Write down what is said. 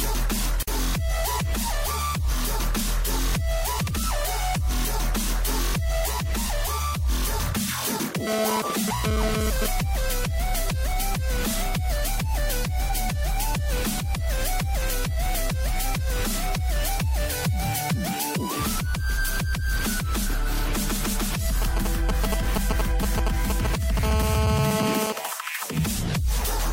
(no speech)